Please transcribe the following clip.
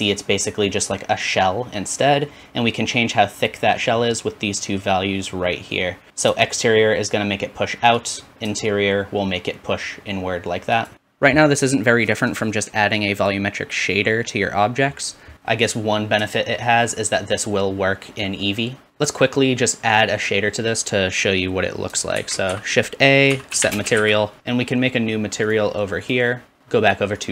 see it's basically just like a shell instead, and we can change how thick that shell is with these two values right here. So exterior is going to make it push out, interior will make it push inward like that. Right now this isn't very different from just adding a volumetric shader to your objects. I guess one benefit it has is that this will work in Eevee. Let's quickly just add a shader to this to show you what it looks like. So Shift A, set material, and we can make a new material over here, go back over to